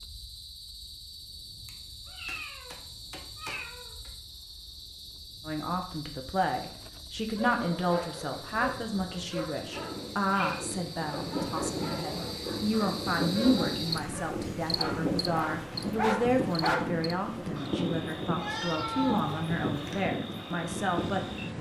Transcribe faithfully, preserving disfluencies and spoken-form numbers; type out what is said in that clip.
Going often to the play, she could not indulge herself half as much as she wished. "Ah," said Belle, tossing her head, "you won't find me working myself to death over a bazaar." It was therefore not very often that she let her thoughts dwell too long on her own affairs, myself, but